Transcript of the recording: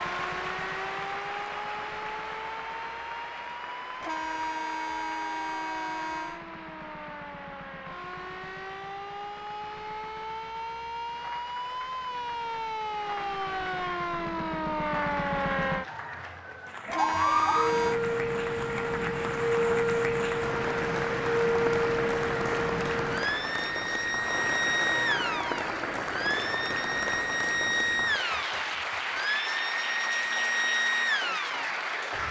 (no speech)